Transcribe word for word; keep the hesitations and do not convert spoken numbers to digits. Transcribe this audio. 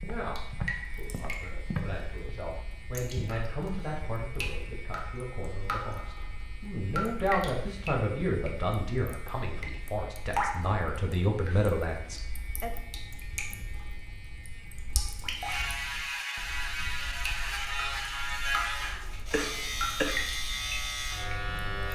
Now, we'll offer that to yourself. When he had come to that part of the road that cut through a corner of the forest. Hmm, no doubt at this time of year the dun deer are coming from the forest depths nigher to the open meadowlands. Uh,